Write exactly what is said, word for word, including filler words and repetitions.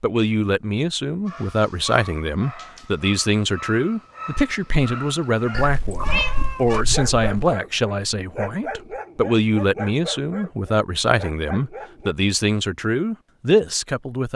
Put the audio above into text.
But will you let me assume, without reciting them, that these things are true? The picture painted was a rather black one. Or, since I am black, shall I say white? But will you let me assume, without reciting them, that these things are true? This, coupled with